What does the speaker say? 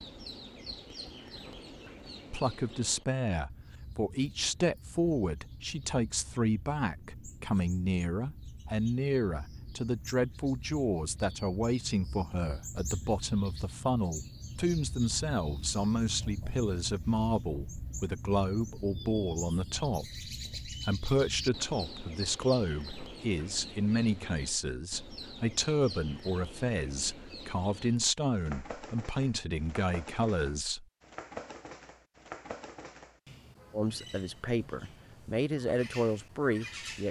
Pluck of despair. For each step forward, she takes 3 back, coming nearer and nearer to the dreadful jaws that are waiting for her at the bottom of the funnel. Tombs themselves are mostly pillars of marble with a globe or ball on the top, and perched atop of this globe is, in many cases, a turban or a fez carved in stone and painted in gay colours. Forms of his paper made his editorials brief yet